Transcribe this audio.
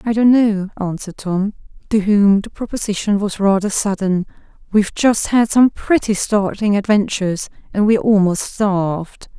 "I don't know," answered Tom, to whom the proposition was rather sudden. "We've just had some pretty startling adventures, and we're almost starved."